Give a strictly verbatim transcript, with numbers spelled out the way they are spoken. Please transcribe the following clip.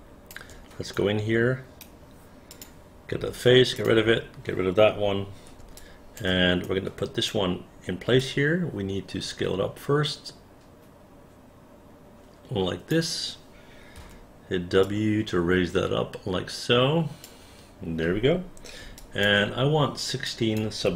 Let's go in here, get the face, get rid of it, get rid of that one, and we're going to put this one in place here. We need to scale it up first, like this. Hit W to raise that up, like so. And there we go. And I want sixteen sub